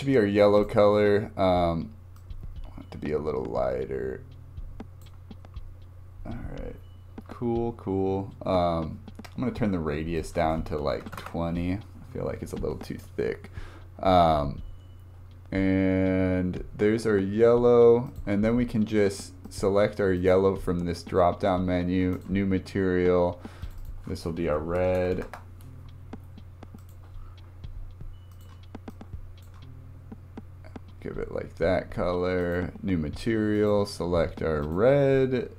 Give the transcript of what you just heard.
to be our yellow color. I want it to be a little lighter. Alright, cool. I'm going to turn the radius down to like 20. I feel like it's a little too thick. And there's our yellow, and then we can just select our yellow from this drop down menu, new material. This will be our red. Give it like that color, new material, select our red,